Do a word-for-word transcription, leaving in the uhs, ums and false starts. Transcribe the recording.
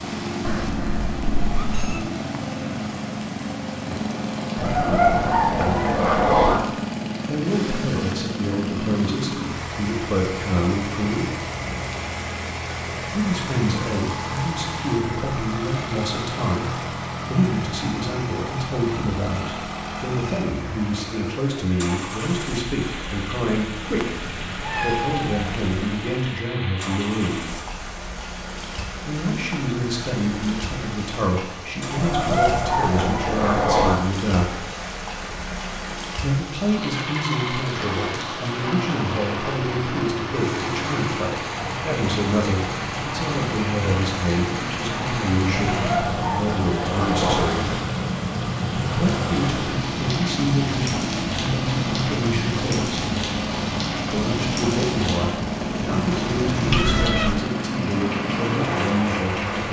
They walked past the old apprentice who was both calm and cool. When his friends ate, Adam secured the bottom left glass of time for him to see his uncle and told him about it. Then Nathaniel, who was sitting close to Mimi, rose to his feet and crying, "Quick!" caught hold of her hand and began to drag her from the room. And as she was then scudding from the top of the turret, she almost began to terror each eye outside in the dark. Now the play is easily characterized, and the original whole probably appears to build as a child play. Adam said nothing, but silently held out his hand, which was completely shook, no words were necessary. After a time, every single vision and every inclination paused. Obliged to admit the while, Albert began to hear the scratchings of the tea board or the rattling of the shelter.